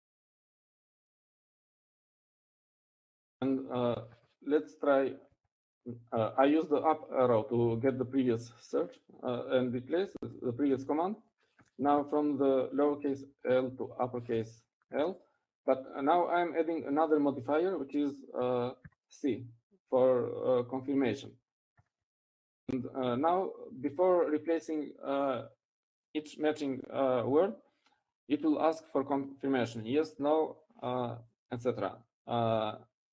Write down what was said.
And let's try. I use the up arrow to get the previous search and replace the previous command. Now from the lowercase l to uppercase L. But now I'm adding another modifier, which is C for confirmation. And now, before replacing each matching word, it will ask for confirmation, yes, no, etc.